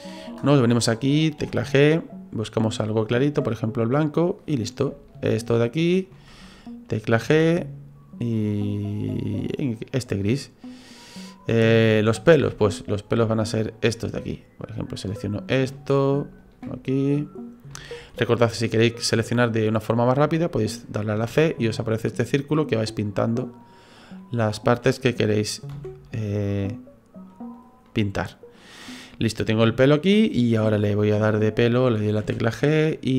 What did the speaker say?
Nos venimos aquí, tecla G, buscamos algo clarito, por ejemplo el blanco, y listo. Esto de aquí, tecla G y este gris. Los pelos, pues los pelos van a ser estos de aquí. Por ejemplo, selecciono esto, aquí. Recordad, si queréis seleccionar de una forma más rápida, podéis darle a la C y os aparece este círculo que vais pintando las partes que queréis pintar. Listo, tengo el pelo aquí y ahora le voy a dar de pelo, le doy la tecla G y